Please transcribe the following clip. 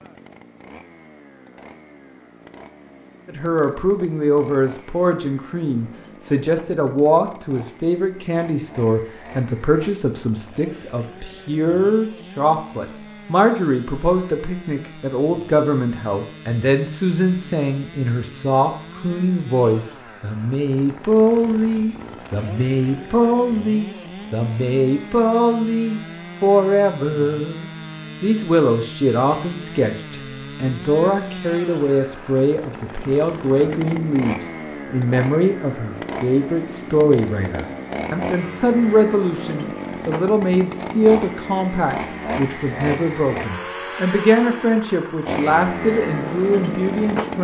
Her approvingly over his porridge and cream, suggested a walk to his favorite candy store and the purchase of some sticks of pure chocolate. Marjorie proposed a picnic at Old Government House, and then Susan sang in her soft, crooning voice, "The maple leaf, the maple leaf, the maple leaf forever." These willows she had often sketched, and Dora carried away a spray of the pale gray-green leaves in memory of her favorite story writer. And in sudden resolution, the little maid sealed a compact which was never broken, and began a friendship which lasted and grew in beauty and strength.